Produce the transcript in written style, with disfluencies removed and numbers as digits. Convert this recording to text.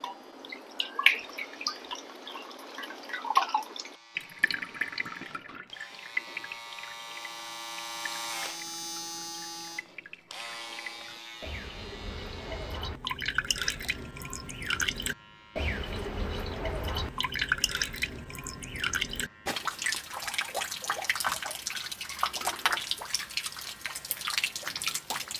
(no speech)